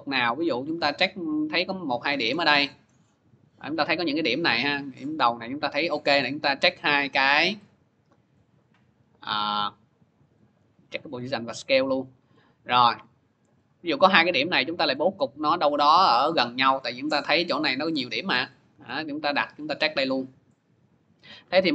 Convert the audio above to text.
nào. Ví dụ chúng ta check thấy có 1-2 điểm ở đây, chúng ta thấy có những cái điểm này ha, điểm đầu này chúng ta thấy ok này, chúng ta check 2 cái check cái position và scale luôn. Rồi ví dụ có 2 cái điểm này chúng ta lại bố cục nó đâu đó ở gần nhau, tại vì chúng ta thấy chỗ này nó có nhiều điểm mà. Chúng ta đặt, chúng ta check đây luôn. Thế thì